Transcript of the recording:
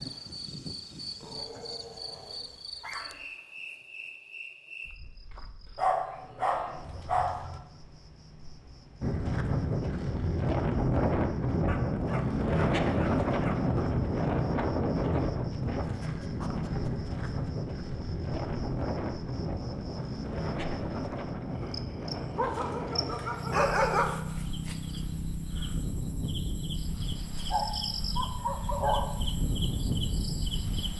(no speech)